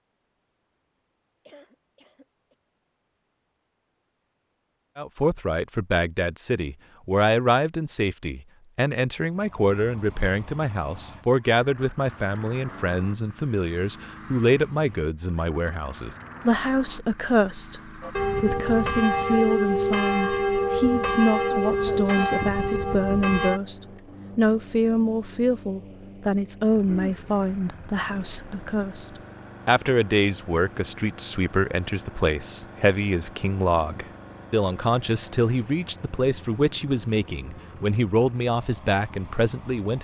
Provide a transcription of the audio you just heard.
Out forthright for Baghdad city, where I arrived in safety, and entering my quarter and repairing to my house, foregathered with my family and friends and familiars, who laid up my goods in my warehouses. The house accursed, with cursing sealed and signed, heeds not what storms about it burn and burst. No fear more fearful than its own may find the house accursed. After a day's work, a street sweeper enters the place, heavy as King Log. Still unconscious till he reached the place for which he was making, when he rolled me off his back and presently went